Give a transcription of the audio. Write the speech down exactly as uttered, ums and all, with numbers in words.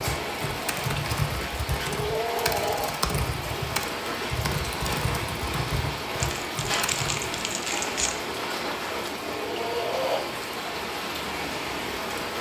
(no speech)